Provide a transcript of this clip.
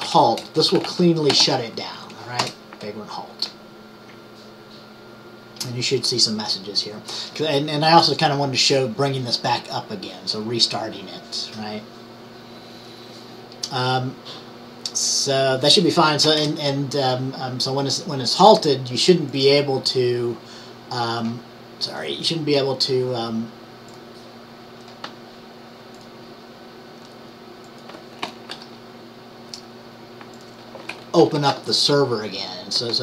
halt, this will cleanly shut it down. Alright? Vagrant halt. And you should see some messages here. And I also kind of wanted to show bringing this back up again, so restarting it, right? So that should be fine. So so when it's halted, you shouldn't be able to. You shouldn't be able to. Open up the server again. So